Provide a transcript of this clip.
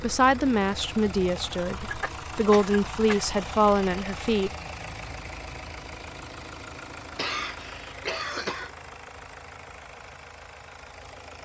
Beside the mast Medea stood. The golden fleece had fallen at her feet.